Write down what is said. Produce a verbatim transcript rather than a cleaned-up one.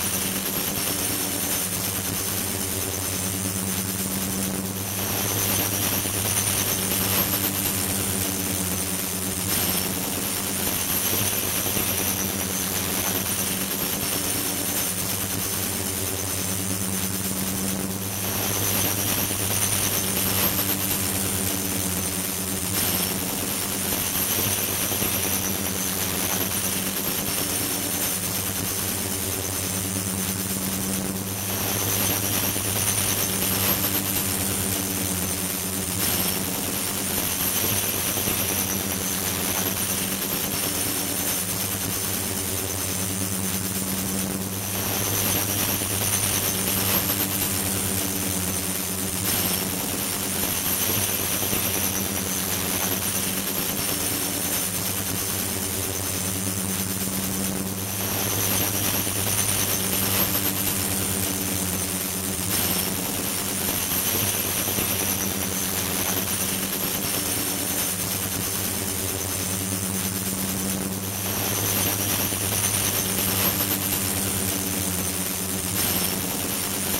(no speech)